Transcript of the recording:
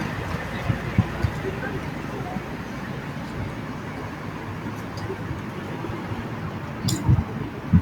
(no speech)